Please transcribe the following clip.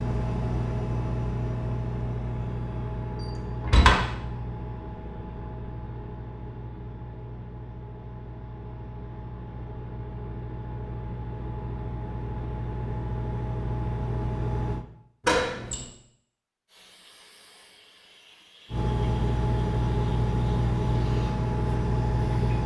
(no speech)